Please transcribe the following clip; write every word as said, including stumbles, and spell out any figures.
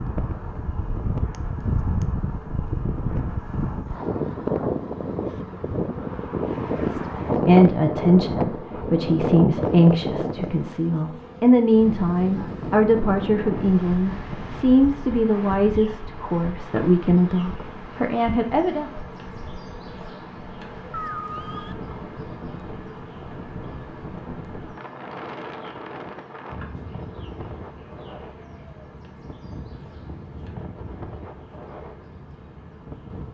and attention, which he seems anxious to conceal. In the meantime, our departure from England seems to be the wisest course that we can adopt. Her aunt had evidently